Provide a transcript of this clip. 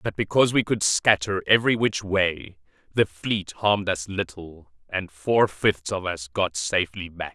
But because we could scatter every which way, the fleet harmed us little, and 4/5 of us got safely back.